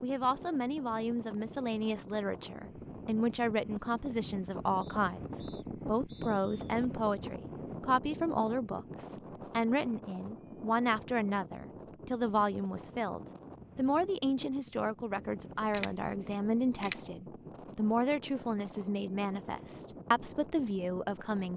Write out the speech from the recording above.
We have also many volumes of miscellaneous literature, in which are written compositions of all kinds, both prose and poetry, copied from older books, and written in, one after another, till the volume was filled. The more the ancient historical records of Ireland are examined and tested, the more their truthfulness is made manifest, perhaps with the view of coming